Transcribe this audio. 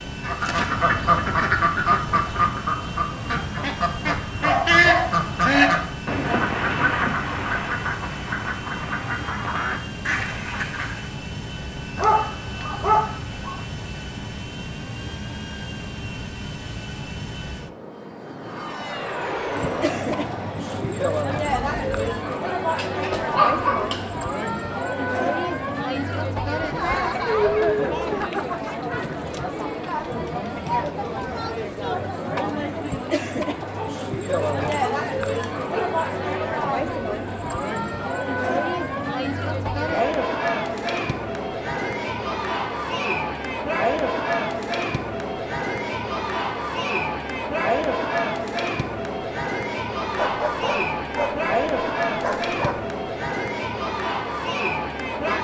(no speech)